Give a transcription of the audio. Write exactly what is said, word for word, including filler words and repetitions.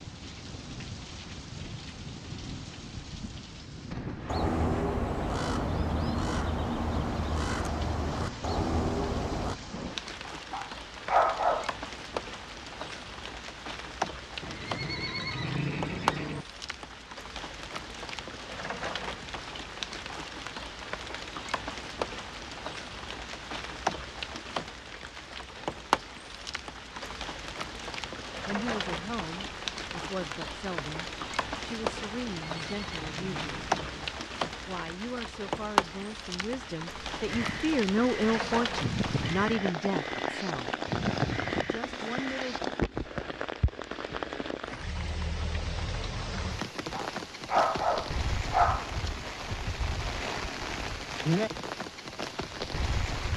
When he was at home, which was but seldom, she was serene and gentle as usual. Why, you are so far advanced in wisdom that you fear no ill fortune, not even death itself. Just one little... Yeah.